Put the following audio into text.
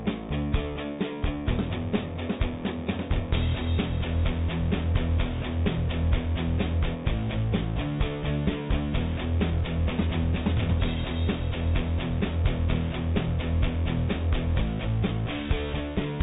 (no speech)